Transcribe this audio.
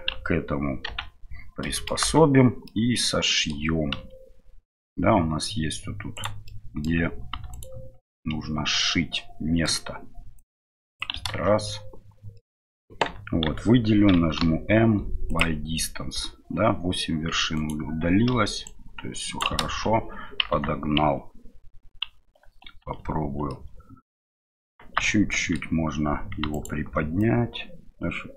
к этому приспособим и сошьем. Да, у нас есть вот тут, где нужно сшить место. Раз. Вот, выделю, нажму M by distance. Да, 8 вершин удалилось. То есть все хорошо. Подогнал. Попробую. Чуть-чуть можно его приподнять.